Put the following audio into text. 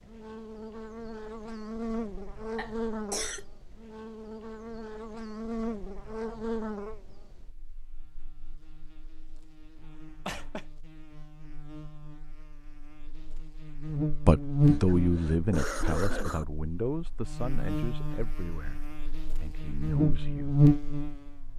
But though you live in a palace without windows, the sun enters everywhere, and he knows you.